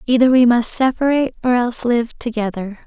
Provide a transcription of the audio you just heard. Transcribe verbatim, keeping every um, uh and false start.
Either we must separate or else live together.